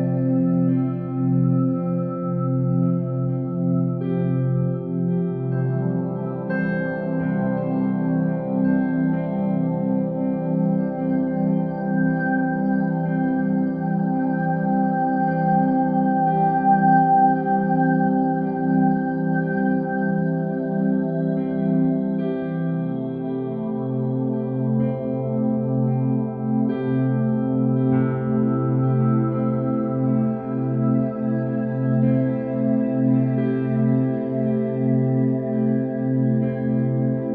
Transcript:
(no speech)